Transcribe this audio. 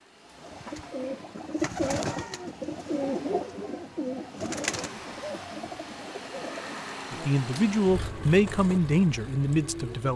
The individual may come in danger in the midst of development.